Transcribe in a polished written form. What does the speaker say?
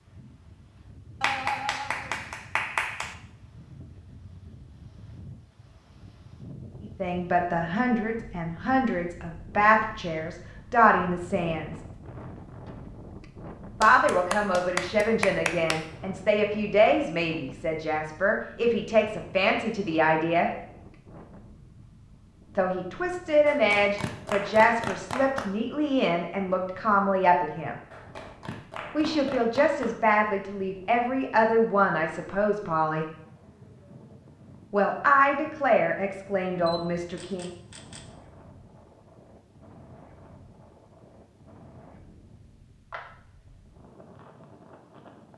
Anything but the hundreds and hundreds of bath chairs dotting the sands. Father will come over to Scheveningen again and stay a few days, maybe, said Jasper, if he takes a fancy to the idea. So he twisted an edge, but Jasper slipped neatly in and looked calmly up at him. We shall feel just as badly to leave every other one, I suppose, Polly. Well, I declare, exclaimed old Mr. King.